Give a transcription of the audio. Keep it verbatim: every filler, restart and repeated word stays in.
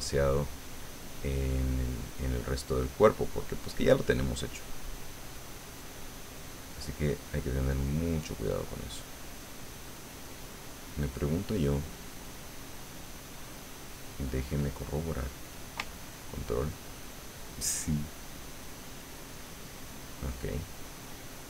demasiado en el, en el resto del cuerpo, porque pues que ya lo tenemos hecho. Así que hay que tener mucho cuidado con eso. Me pregunto yo, déjenme corroborar. Control. Sí. Ok.